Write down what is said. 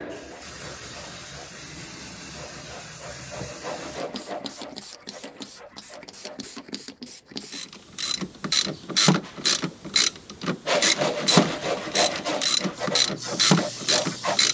(no speech)